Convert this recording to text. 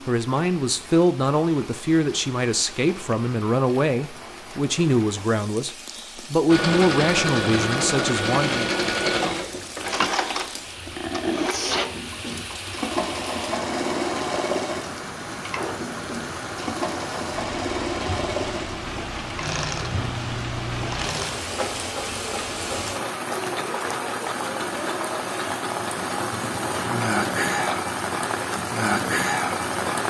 for his mind was filled not only with the fear that she might escape from him and run away, which he knew was groundless, but with more rational visions such as wanting.